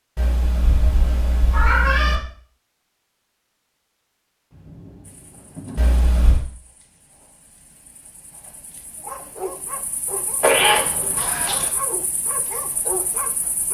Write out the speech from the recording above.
(no speech)